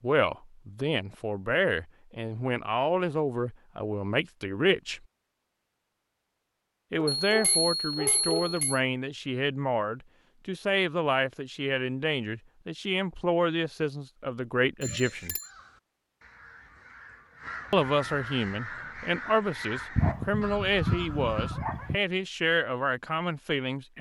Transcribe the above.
Well, then forbear, and when all is over, I will make thee rich." It was therefore to restore the brain that she had marred, to save the life that she had endangered, that she implored the assistance of the great Egyptian. All of us are human, and Arbaces, criminal as he was, had his share of our common feelings